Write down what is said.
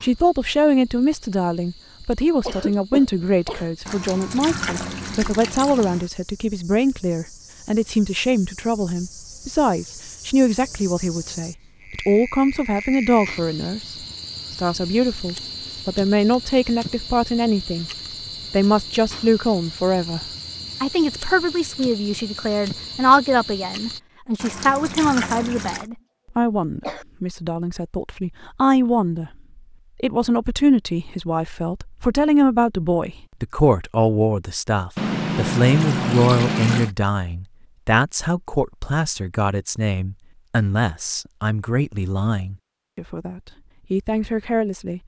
She thought of showing it to Mr. Darling, but he was totting up winter greatcoats for John and Michael, with a wet towel around his head to keep his brain clear, and it seemed a shame to trouble him. Besides, she knew exactly what he would say. It all comes of having a dog for a nurse. Stars are beautiful, but they may not take an active part in anything. They must just look on forever. I think it's perfectly sweet of you, she declared, and I'll get up again. And she sat with him on the side of the bed. I wonder, Mr. Darling said thoughtfully. I wonder. It was an opportunity, his wife felt, for telling him about the boy. The court all wore the stuff. The flame of royal anger dying. That's how court plaster got its name. Unless I'm greatly lying. For that, he thanked her carelessly,